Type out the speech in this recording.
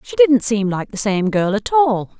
She didn't seem like the same girl at all.